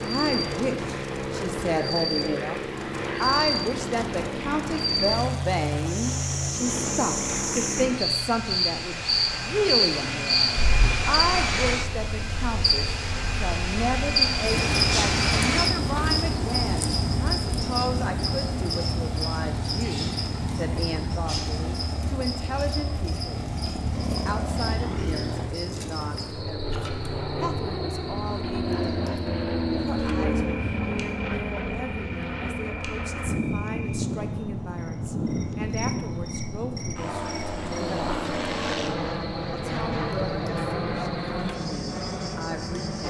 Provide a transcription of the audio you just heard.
I wish, she said, holding it up, I wish that the Countess Belvane, she stopped to think of something that was really amazing. I wish that the Countess shall never be able to write another rhyme again. I suppose I could do what to oblige you, said Anne thoughtfully. To intelligent people, outside appearance is not everything. Catherine was all eager. Her eyes were everywhere as they approached its fine and striking environs, and afterwards drove through those streets with I've written